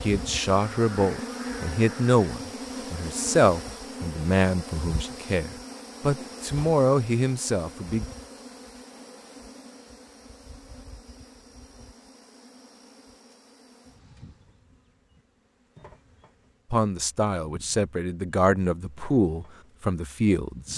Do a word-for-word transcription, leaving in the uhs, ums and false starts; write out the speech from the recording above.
She had shot her bullet and hit no one but herself and the man for whom she cared. But tomorrow he himself would be upon the stile which separated the garden of the pool from the fields.